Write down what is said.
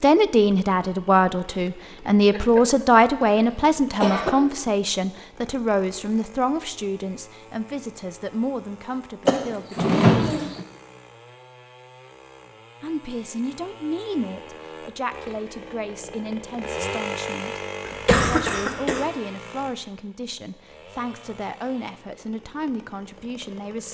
Then the Dean had added a word or two, and the applause had died away in a pleasant hum of conversation that arose from the throng of students and visitors that more than comfortably filled the gymnasium. "Anne Pierson, you don't mean it!" ejaculated Grace in intense astonishment. The treasury is already in a flourishing condition, thanks to their own efforts and a timely contribution they received